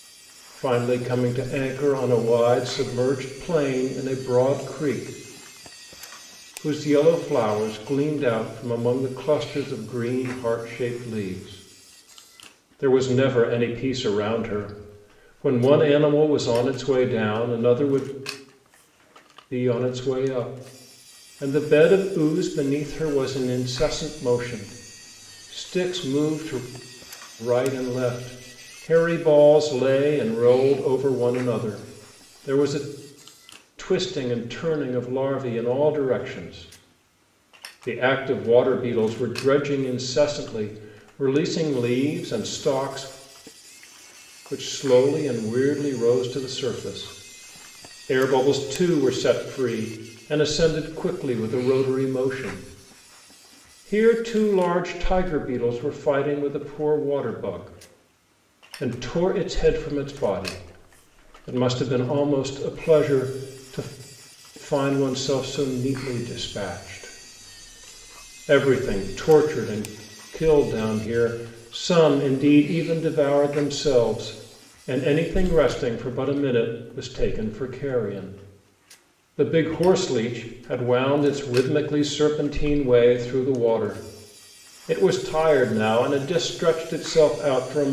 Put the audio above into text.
finally coming to anchor on a wide submerged plain in a broad creek, whose yellow flowers gleamed out from among the clusters of green heart-shaped leaves. There was never any peace around her. When one animal was on its way down, another would be on its way up, and the bed of ooze beneath her was in incessant motion. Sticks moved to right and left. Hairy balls lay and rolled over one another. There was a twisting and turning of larvae in all directions. The active water beetles were dredging incessantly, releasing leaves and stalks which slowly and weirdly rose to the surface. Air bubbles too were set free and ascended quickly with a rotary motion. Here 2 large tiger beetles were fighting with a poor water bug and tore its head from its body. It must have been almost a pleasure to find oneself so neatly dispatched. Everything tortured and killed down here. Some, indeed, even devoured themselves, and anything resting for but a minute was taken for carrion. The big horse leech had wound its rhythmically serpentine way through the water. It was tired now and had just stretched itself out for a